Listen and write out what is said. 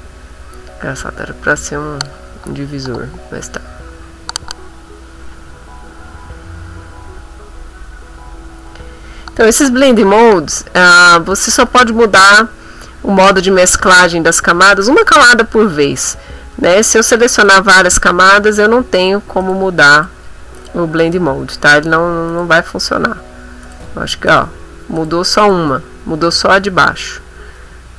Engraçado, era pra ser um divisor, mas tá. Então esses Blend Modes, você só pode mudar o modo de mesclagem das camadas, uma camada por vez, né? Se eu selecionar várias camadas, eu não tenho como mudar o Blend Mode, tá? Ele não vai funcionar. Eu acho que, ó, mudou só uma, mudou só a de baixo.